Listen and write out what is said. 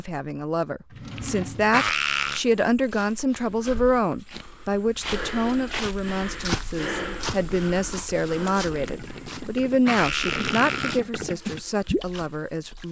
having a lover. Since that, she had undergone some troubles of her own, by which the tone of her remonstrances had been necessarily moderated. But even now she could not forgive her sister such a lover as